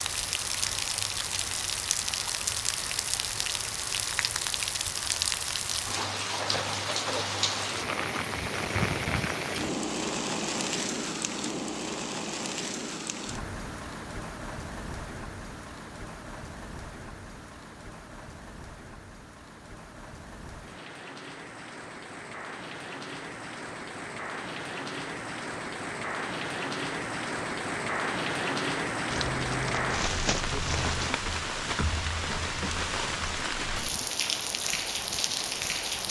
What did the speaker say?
(no speech)